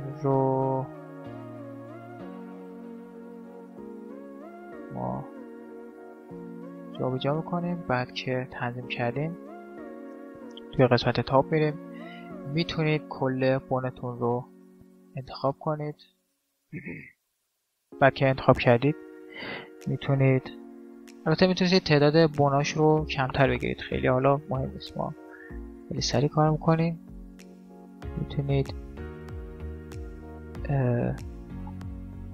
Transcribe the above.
Dużo... ما جابجا میکنیم. بعد که تنظیم کردیم توی قسمت تاپ میریم. میتونید کل فونتون رو انتخاب کنید. بعد که انتخاب کردید میتونید تعداد بوناش رو کمتر بگیرید. خیلی حالا مهم نیست، ما خیلی سریع کار میکنیم. میتونید